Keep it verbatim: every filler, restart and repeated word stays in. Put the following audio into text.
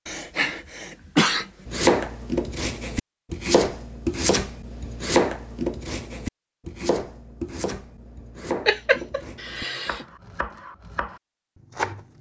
(no speech)